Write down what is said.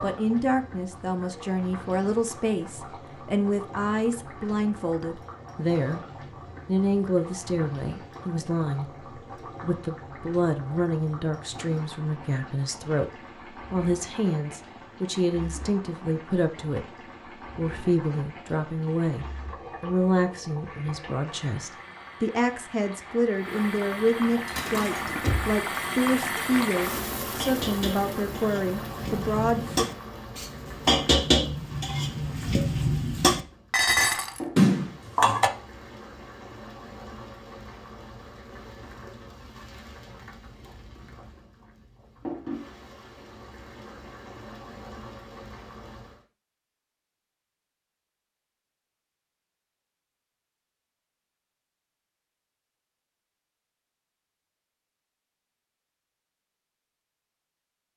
But in darkness thou must journey for a little space, and with eyes blindfolded. There, in an angle of the stairway, he was lying, with the blood running in dark streams from a gap in his throat, while his hands, which he had instinctively put up to it, were feebly dropping away and relaxing in his broad chest. The axe heads glittered in their rhythmic flight like fierce eagles circling about their quarry. The broad